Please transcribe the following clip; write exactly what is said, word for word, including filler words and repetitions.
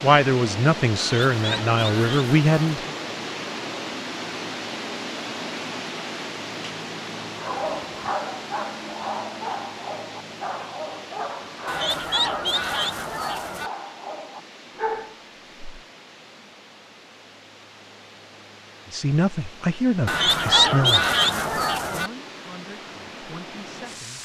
Why, there was nothing, sir, in that Nile River. We hadn't... I see nothing. I hear nothing. I smell it. one hundred twenty seconds